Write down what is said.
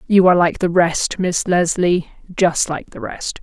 You are like the rest, Miss Leslie, just like the rest.